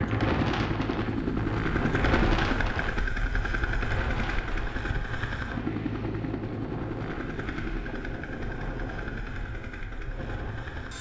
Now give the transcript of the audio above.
(no speech)